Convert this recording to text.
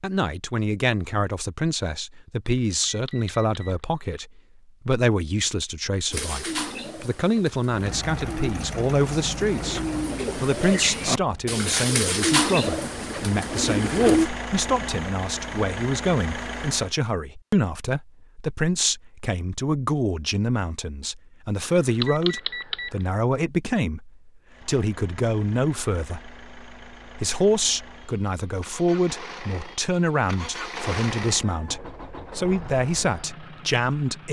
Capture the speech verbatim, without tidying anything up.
At night, when he again carried off the princess, the peas certainly fell out of her pocket, but they were useless to trace her by. The cunning little man had scattered peas all over the streets. Well, the prince started on the same road as his brother. He met the same dwarf, who stopped him and asked where he was going in such a hurry. Soon after, the prince came to a gorge in the mountains, and the further he rode, the narrower it became, till he could go no further. His horse could neither go forward nor turn around for him to dismount. So he, there he sat, jammed